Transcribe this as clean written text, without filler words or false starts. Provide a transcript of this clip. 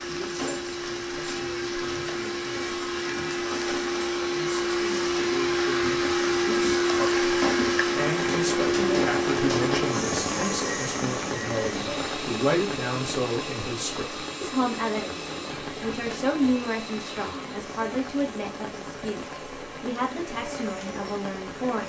Exactly. That's very powerful point. And speaking of the European Olympics, and speaking after he mentioned this, Tom's asking Harry to write it down so in his script. Some evidences, which are so numerous and strong as hardly to admit of dispute. We have the testimony of a learned foreigner